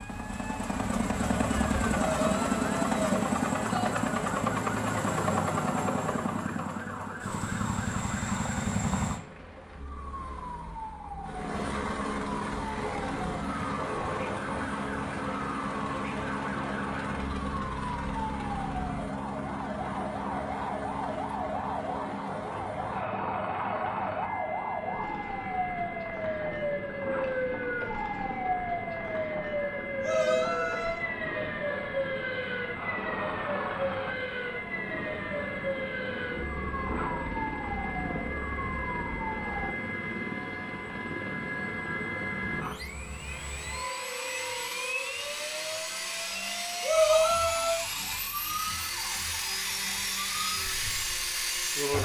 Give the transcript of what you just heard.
(no speech)